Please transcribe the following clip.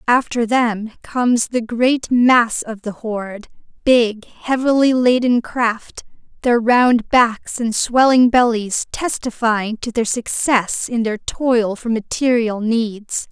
After them comes the great mass of the horde, big, heavily laden craft, their round backs and swelling bellies testifying to their success in their toil for material needs.